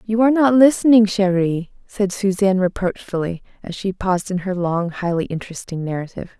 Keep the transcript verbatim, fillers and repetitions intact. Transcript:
"You are not listening, chérie," said Suzanne reproachfully, as she paused in her long, highly interesting narrative.